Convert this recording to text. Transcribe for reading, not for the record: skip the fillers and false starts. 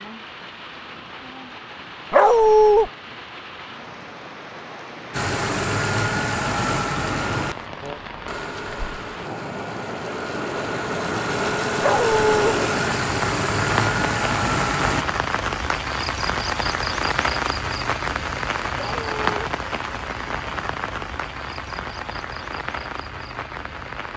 (no speech)